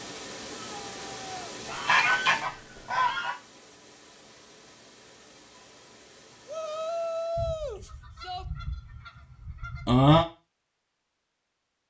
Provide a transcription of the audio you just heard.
Woo! So